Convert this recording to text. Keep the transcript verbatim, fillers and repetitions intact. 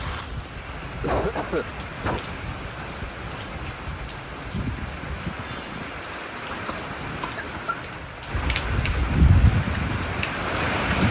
(no speech)